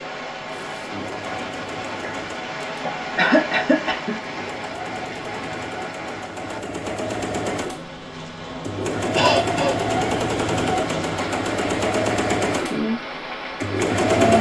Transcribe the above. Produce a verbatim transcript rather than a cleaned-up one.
(no speech)